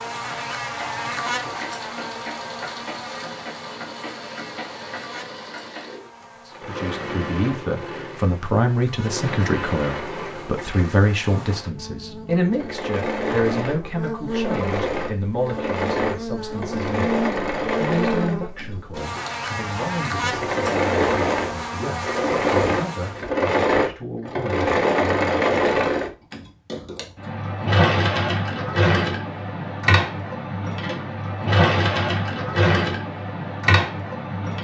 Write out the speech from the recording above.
Produced through the ether from the primary to the secondary coil, but through very short distances. In a mixture, there is no chemical change in the molecules of the substances made. Used in an induction coil, having one end of the secondary wire into one, and the other is attached to a wire.